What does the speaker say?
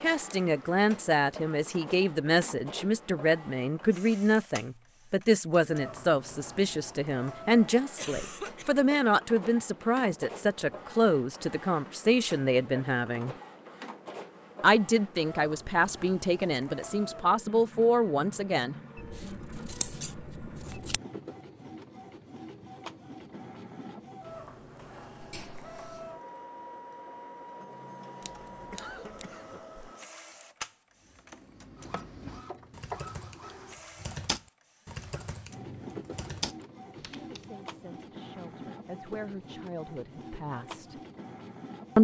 Casting a glance at him as he gave the message, Mr. Redmain could read nothing. But this wasn't itself suspicious to him, and justly, for the man ought to have been surprised at such a close to the conversation they had been having. "I did think I was past being taken in, but it seems possible for once again." Where her childhood had passed.